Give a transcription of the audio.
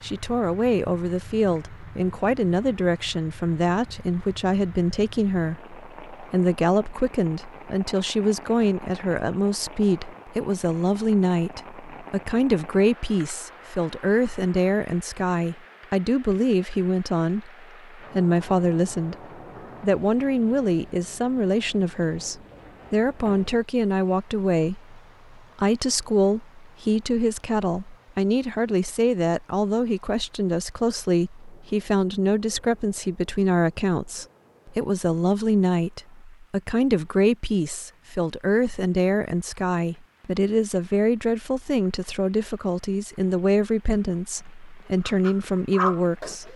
She tore away over the field, in quite another direction from that in which I had been taking her, and the gallop quickened until she was going at her utmost speed. It was a lovely night. A kind of grey peace filled earth and air and sky. I do believe, he went on, and my father listened, that Wandering Willie is some relation of hers. Thereupon Turkey and I walked away, I to school, he to his cattle. I need hardly say that, although he questioned us closely, he found no discrepancy between our accounts. It was a lovely night. A kind of grey peace filled earth and air and sky. But it is a very dreadful thing to throw difficulties in the way of repentance and turning from evil works.